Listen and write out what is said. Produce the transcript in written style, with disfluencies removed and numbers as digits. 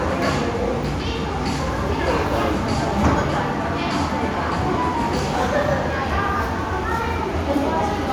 (no speech)